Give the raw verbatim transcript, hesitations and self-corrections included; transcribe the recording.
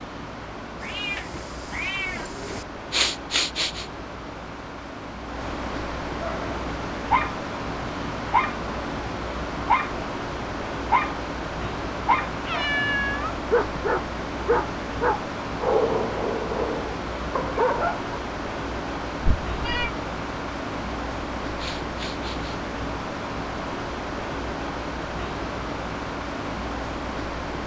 (no speech)